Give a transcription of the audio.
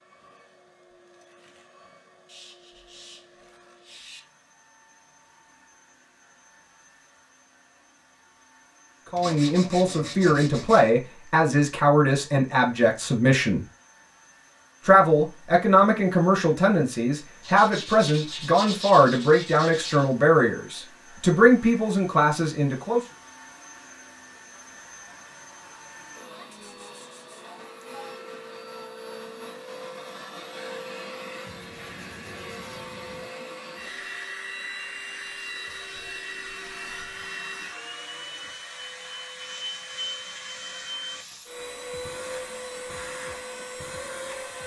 Calling the impulse of fear into play, as is cowardice and abject submission. Travel, economic and commercial tendencies have at present gone far to break down external barriers, to bring peoples and classes into closer.